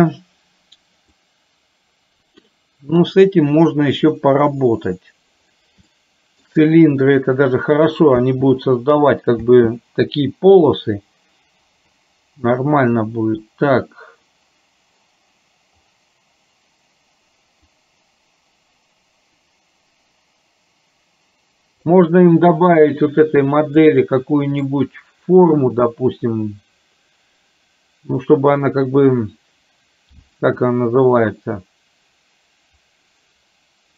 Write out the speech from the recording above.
Ну, с этим можно еще поработать. Цилиндры это даже хорошо, они будут создавать как бы такие полосы. Нормально будет. Так. Можно им добавить вот этой модели какую-нибудь форму, допустим. Ну, чтобы она как бы, как она называется,